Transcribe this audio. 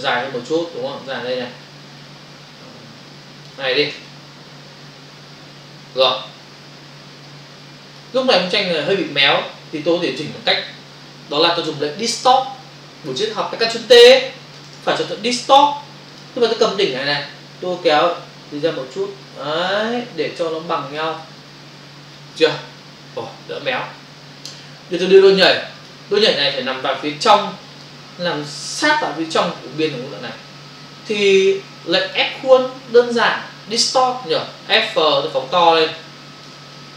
dài hơn một chút, đúng không? Dài đây này. Này đi. Rồi. Lúc này bức tranh này hơi bị méo thì tôi có thể chỉnh một cách, đó là tôi dùng lệnh distort. Buổi trước học cái chân T phải cho tôi distort. Tức là tôi cầm đỉnh này này, tôi kéo đi ra một chút đấy, để cho nó bằng nhau. Chưa? Đỡ méo. Giờ tôi đưa đôi nhảy. Đôi nhảy này phải nằm vào phía trong, nằm sát vào phía trong của biên của đoạn này. Thì lệnh F khuôn đơn giản distort nhỉ? F tôi phóng to lên.